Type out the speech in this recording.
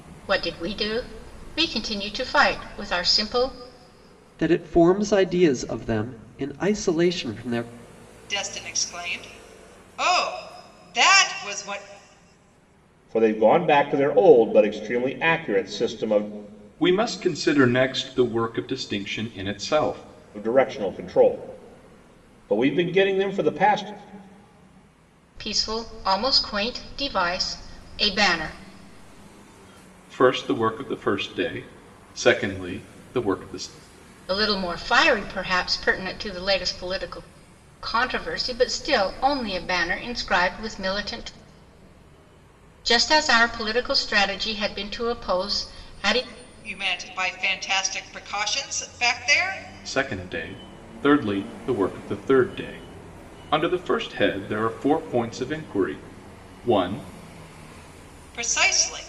What did we do? We continue to fight with our simple that it forms ideas of them in isolation from their... Destin exclaimed. Oh, that was what... For they've gone back to their old but extremely accurate system of... We must consider next the work of distinction in itself. Of directional control. But we've been getting them for the past... Peaceful, almost quaint device, a banner. First, the work of the first day. Secondly, the work of the... A little more fiery, perhaps, pertinent to the latest political controversy, but still only a banner inscribed with militant... Just as our political strategy had been to oppose... You meant by fantastic precautions back there? Second day. Thirdly, the work of the third day. Under the first head, there are 4 points of inquiry. 1. Precisely.